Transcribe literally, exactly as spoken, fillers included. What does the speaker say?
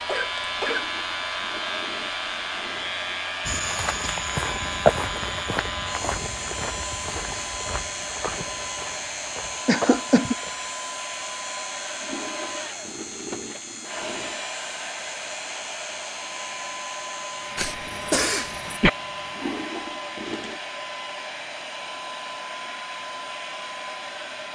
(no speech)